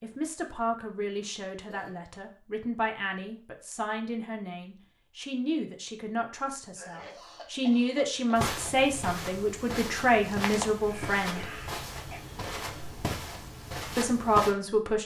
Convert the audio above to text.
If Mr. Parker really showed her that letter, written by Annie but signed in her name, she knew that she could not trust herself. She knew that she must say something which would betray her miserable friend. Some problems were pushed